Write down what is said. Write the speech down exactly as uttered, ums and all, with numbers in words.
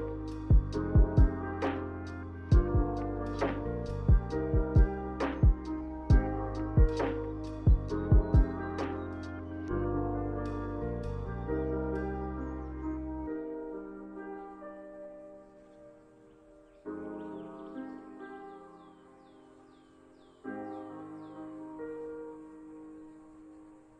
(no speech)